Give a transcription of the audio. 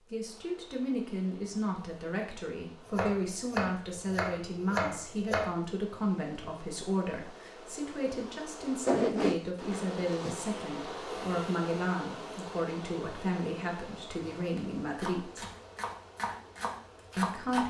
The astute Dominican is not at the rectory, for very soon after celebrating Mass he had gone to the convent of his order, situated just inside the gate of Isabel II, or of Magellan, according to what family happened to be reigning in Madrid. A count